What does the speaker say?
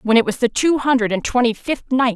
when it was the 225th night